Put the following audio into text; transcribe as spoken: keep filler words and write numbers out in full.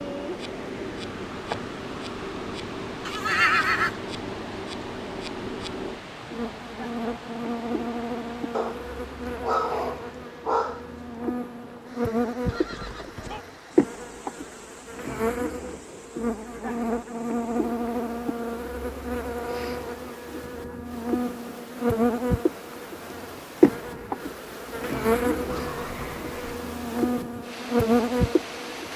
(no speech)